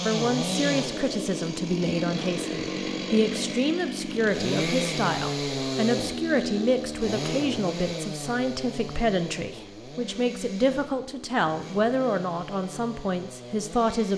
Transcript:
one serious criticism to be made on Casey: the extreme obscurity of his style, an obscurity mixed with occasional bits of scientific pedantry, which makes it difficult to tell whether or not on some points his thought is